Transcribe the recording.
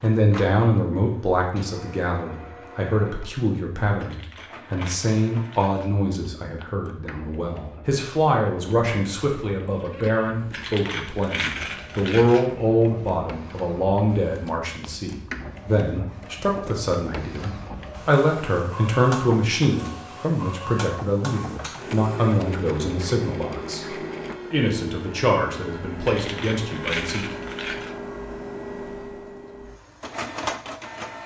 And then down in the remote blackness of the gallery, I heard a peculiar pattering, and the same odd noises I had heard down the well. His flyer was rushing swiftly above a barren, open plain, the world-old bottom of a long-dead Martian sea. Then, struck with a sudden idea, I left her and turned to a machine from which projected a lever, not unlike those in the signal box. Innocent of the charge that has been placed against you by the